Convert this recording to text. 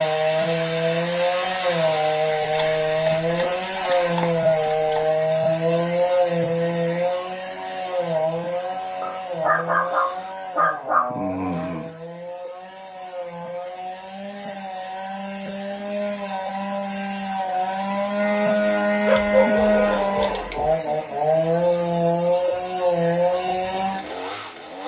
(no speech)